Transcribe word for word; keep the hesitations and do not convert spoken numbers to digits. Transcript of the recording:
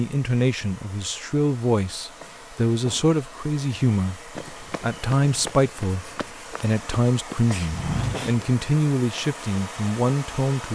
the intonation of his shrill voice, there was a sort of crazy humor, at times spiteful, and at times cringing, and continually shifting from one tone to